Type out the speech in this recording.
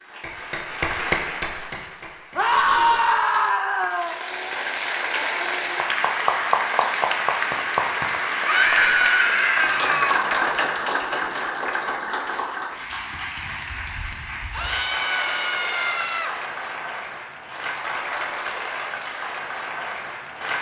(no speech)